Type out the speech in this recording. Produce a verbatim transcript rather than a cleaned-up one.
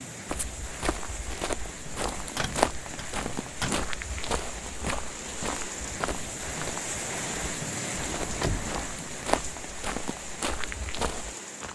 (no speech)